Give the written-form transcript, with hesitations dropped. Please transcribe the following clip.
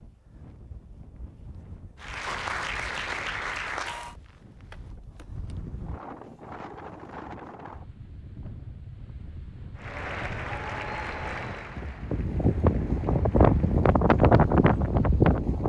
(no speech)